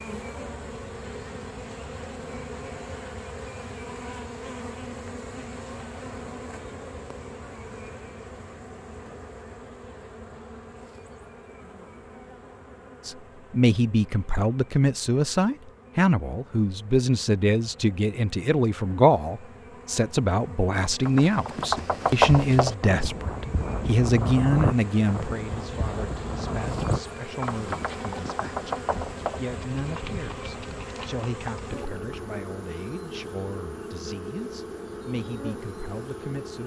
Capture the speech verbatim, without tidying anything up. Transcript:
May he be compelled to commit suicide? Hannibal, whose business it is to get into Italy from Gaul, sets about blasting the Alps. The nation is desperate. He has again and again prayed his father to dispatch a special motive to dispatch it, yet none appears. Shall he have to perish by old age or disease? May he be compelled to commit suicide?